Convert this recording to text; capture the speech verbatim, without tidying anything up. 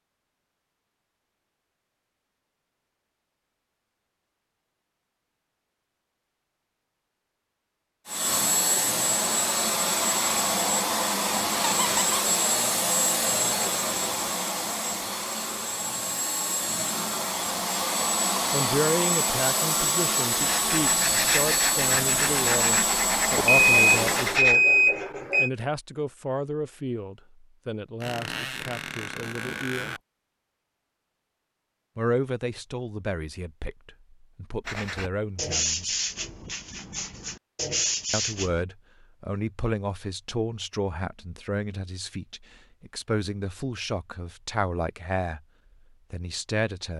When varying attacking positions, its beak starts down into the water, or often without result, and it has to go farther afield. Then at last it captures a little eel. Moreover, they stole the berries he had picked and put them into their own cans. Without a word, only pulling off his torn straw hat and throwing it at his feet, exposing the full shock of tow-like hair. Then he stared at her